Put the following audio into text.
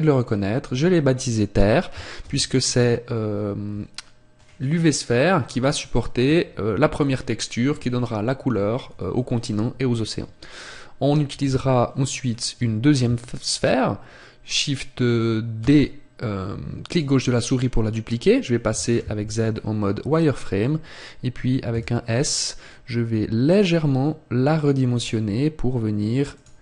le reconnaître. Je l'ai baptisé Terre, puisque c'est l'UV-sphère qui va supporter la première texture qui donnera la couleur aux continents et aux océans. On utilisera ensuite une deuxième sphère, Shift D, clic gauche de la souris pour la dupliquer. Je vais passer avec Z en mode wireframe, et puis avec un S, je vais légèrement la redimensionner pour venir